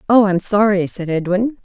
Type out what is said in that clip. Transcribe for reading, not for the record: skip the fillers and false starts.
"Oh, I'm sorry," said Edwin.